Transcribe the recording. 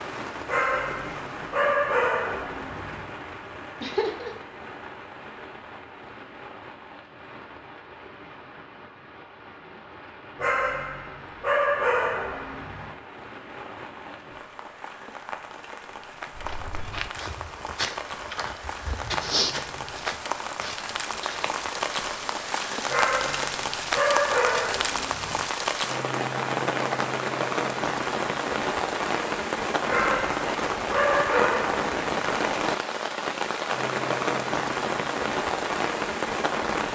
(no speech)